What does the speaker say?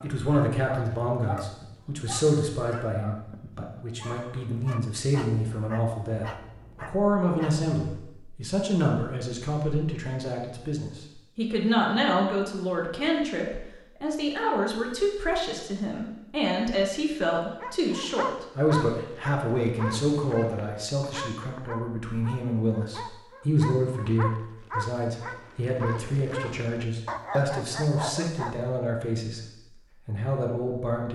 It was one of the captain's bomb guns, which was so despised by him, but which might be the means of saving me from an awful death. A quorum of an assembly is such a number as is competent to transact its business. He could not now go to Lord Cantrip, as the hours were too precious to him, and, as he felt, too short. I was but half awake and so cold that I selfishly crept over between him and Willis. He was Lord Ferdeer. Besides, he had made 3 extra charges. A dust of snow sifted down on our faces, and how that old barn